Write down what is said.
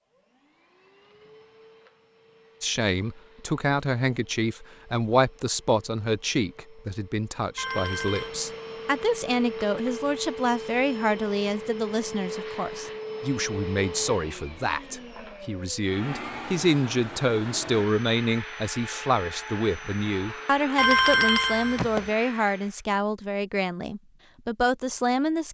Shame took out her handkerchief and wiped the spot on her cheek that had been touched by his lips. At this anecdote, his lordship laughed very heartily, as did the listeners, of course. "You shall be made sorry for that," he resumed, his injured tone still remaining, as he flourished the whip anew. The powder-headed footman slammed the door very hard and scowled very grandly. But both the slam and the